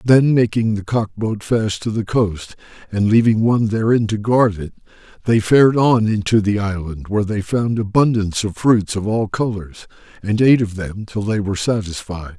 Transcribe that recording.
Then, making the cockboat fast to the coast, and leaving one therein to guard it, they fared on into the island, where they found abundance of fruits of all colors, and ate of them till they were satisfied.